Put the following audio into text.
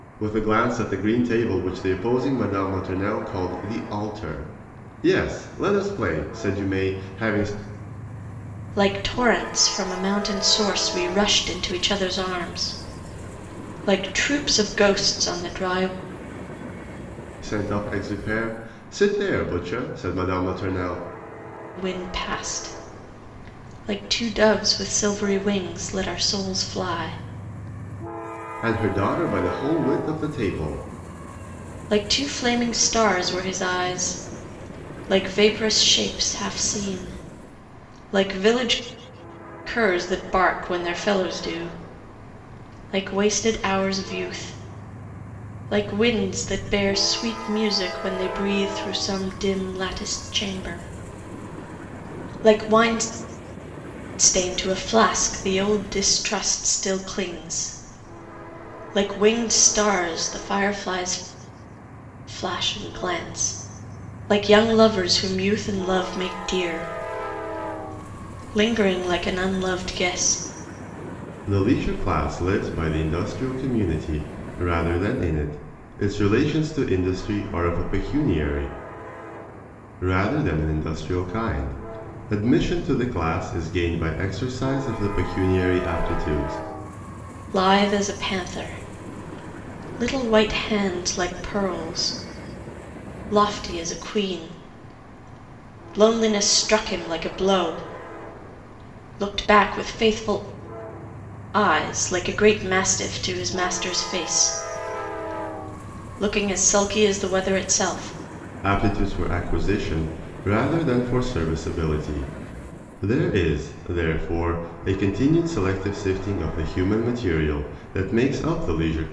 with a glance at the green table which the opposing Madame Latournelle called the altar. "Yes, let us play," said Dumais, having... Like torrents from a mountain source we rushed into each other's arms. Like troops of ghosts on the dry... sent off Exupère. "Sit there, butcher," said Madame Latournelle. Wind passed. Like two doves with silvery wings let our souls fly. And her daughter by the whole width of the table. Like two flaming stars were his eyes, like vaporous shapes half seen, like village curs that bark when their fellows do, like wasted hours of youth, like winds that bear sweet music when they breathe through some dim latticed chamber, like wine stained to a flask the old distrust still clings, like winged stars the fireflies flash and glance, like young lovers whom youth and love make dear, lingering like an unloved guest. The leisure class lives by the industrial community rather than in it. Its relations to industry are of a pecuniary rather than an industrial kind. Admission to the class is gained by exercise of the pecuniary aptitudes. Lithe as a panther, little white hands like pearls, lofty as a queen. Loneliness struck him like a blow, looked back with faithful eyes like a great mastiff to his master's face, looking as sulky as the weather itself. Aptitudes for acquisition rather than for serviceability. There is, therefore, a continued selective sifting of the human material that makes up the leisure